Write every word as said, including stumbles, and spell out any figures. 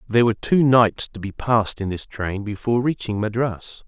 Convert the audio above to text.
There were two nights to be passed in this train before reaching Madras.